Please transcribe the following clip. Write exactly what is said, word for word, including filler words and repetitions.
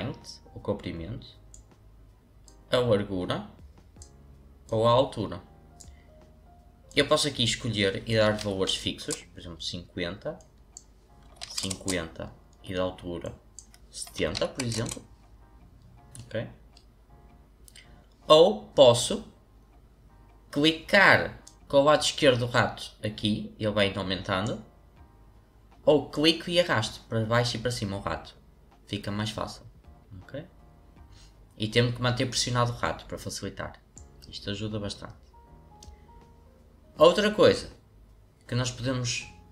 o comprimento, a largura ou a altura. Eu posso aqui escolher e dar valores fixos, por exemplo cinquenta, cinquenta e de altura setenta, por exemplo. Okay. Ou posso clicar com o lado esquerdo do rato aqui, ele vai aumentando, ou clico e arrasto para baixo e para cima o rato, fica mais fácil. Okay. E temos que manter pressionado o rato para facilitar, isto ajuda bastante. Outra coisa que nós podemos